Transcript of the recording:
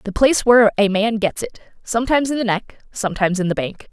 The place where a man gets it, sometimes in the neck, sometimes in the bank.